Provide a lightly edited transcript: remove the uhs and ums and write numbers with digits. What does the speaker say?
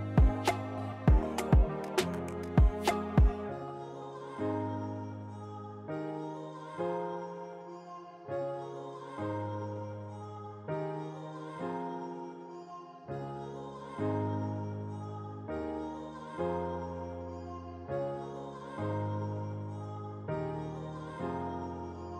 (no speech)